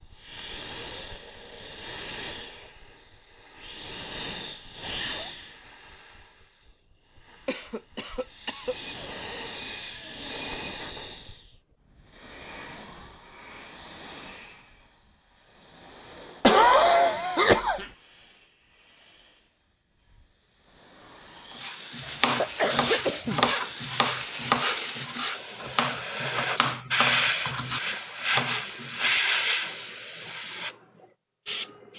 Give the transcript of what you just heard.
(no speech)